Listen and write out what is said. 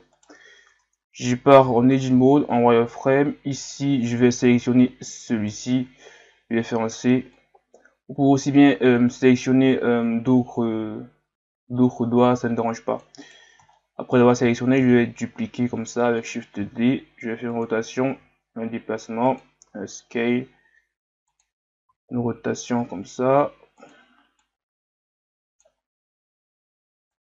Je pars en Edit Mode, en Wireframe. Ici, je vais sélectionner celui-ci. Je vais faire un C. Vous pouvez aussi bien sélectionner d'autres doigts, ça ne dérange pas. Après avoir sélectionné, je vais dupliquer comme ça avec Shift D. Je vais faire une rotation, un déplacement, un scale, une rotation comme ça.